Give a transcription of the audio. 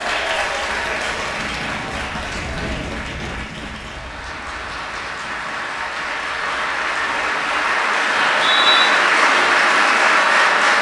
(no speech)